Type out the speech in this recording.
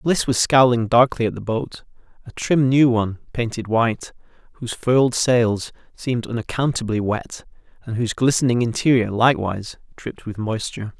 Bliss was scowling darkly at the boat, a trim new one, painted white, whose furled sails seemed unaccountably wet, and whose glistening interior likewise dripped with moisture.